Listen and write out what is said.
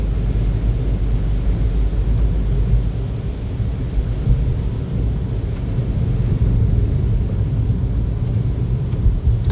(no speech)